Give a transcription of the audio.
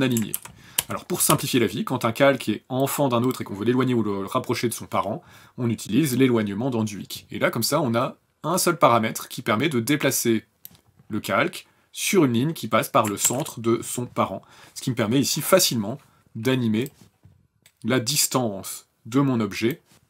aligné. Alors pour simplifier la vie, quand un calque est enfant d'un autre et qu'on veut l'éloigner ou le rapprocher de son parent, on utilise l'éloignement d'Enduik. Et là, comme ça, on a un seul paramètre qui permet de déplacer le calque sur une ligne qui passe par le centre de son parent. Ce qui me permet ici facilement d'animer la distance de mon objet